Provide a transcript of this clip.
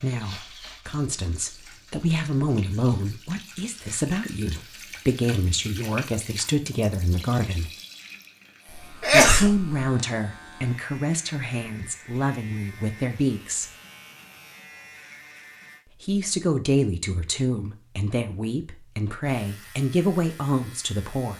Now, Constance, that we have a moment alone, what is this about you? Began Mr. York as they stood together in the garden. They came round her and caressed her hands lovingly with their beaks. He used to go daily to her tomb, and there weep and pray and give away alms to the poor.